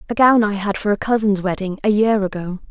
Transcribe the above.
A gown I had for a cousin's wedding a year ago.